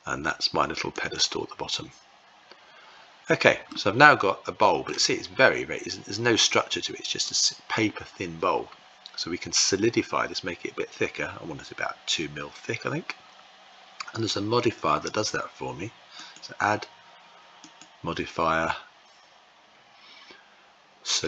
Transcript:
and that's my little pedestal at the bottom. Okay, so I've now got a bowl, but see, it's there's no structure to it, it's just a paper thin bowl. So we can solidify this, make it a bit thicker. I want it about 2 mil thick, I think. And there's a modifier that does that for me. So add modifier